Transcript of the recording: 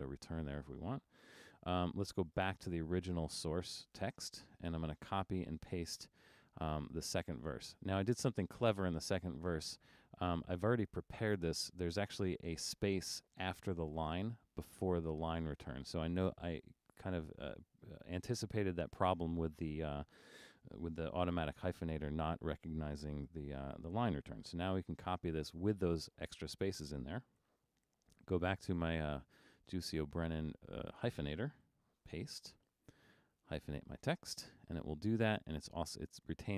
a return there if we want. Let's go back to the original source text, and I'm going to copy and paste the second verse. Now, I did something clever in the second verse. I've already prepared this. There's actually a space after the line before the line return. So I know I kind of anticipated that problem with the automatic hyphenator not recognizing the line return. So now we can copy this with those extra spaces in there. Go back to my Juicy O'Brennan hyphenator, paste, hyphenate my text, and it will do that, and it's retained